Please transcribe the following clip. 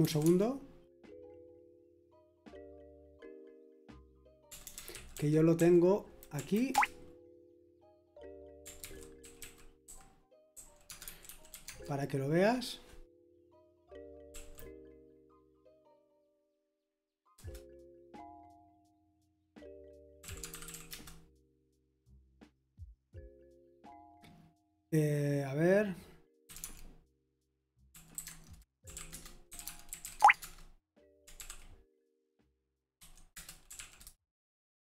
Un segundo. Que yo lo tengo aquí. Para que lo veas. A ver.